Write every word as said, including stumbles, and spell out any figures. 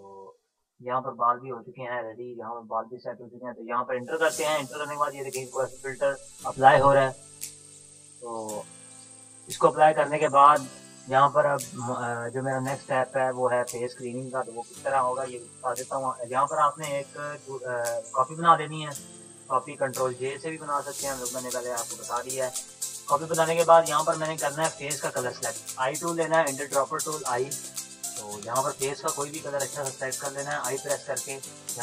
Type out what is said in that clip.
तो यहाँ पर बाल भी हो चुके हैं रेडी, यहाँ पर बाल भी सेट हो चुके हैं। तो यहाँ पर इंटर करते हैं। इंटर करने के बाद ये देखिए फिल्टर अप्लाई हो रहा है। तो इसको अप्लाई करने के बाद यहाँ पर अब जो मेरा नेक्स्ट स्टेप है वो है फेस स्क्रीनिंग का। तो वो किस तरह होगा ये बता देता हूँ। यहाँ पर आपने एक कॉपी बना लेनी है। कॉपी कंट्रोल जे से भी बना सकते हैं, मैंने पहले आपको बता दिया है। कॉपी बनाने के बाद यहाँ पर मैंने करना है फेस का कलर सेलेक्ट। आई टूल लेना है, इंटर ड्रॉपर टूल आई। तो यहाँ पर फेस का कोई भी कलर अच्छा सा सेलेक्ट कर लेना है आई प्रेस करके।